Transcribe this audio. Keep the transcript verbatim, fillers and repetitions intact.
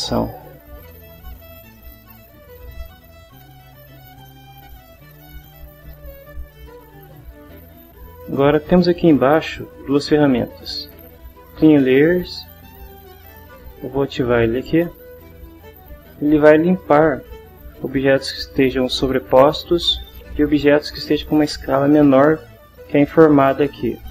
são. Agora temos aqui embaixo duas ferramentas. Clean Layers. Eu vou ativar ele aqui. Ele vai limpar objetos que estejam sobrepostos e objetos que estejam com uma escala menor que é informada aqui.